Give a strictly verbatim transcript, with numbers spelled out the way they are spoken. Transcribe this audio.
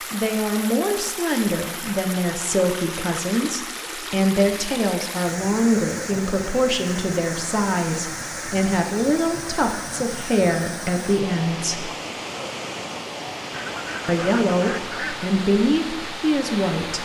They are more slender than their silky cousins, and their tails are longer in proportion to their size and have little tufts of hair at the ends. A yellow, and beneath he is white.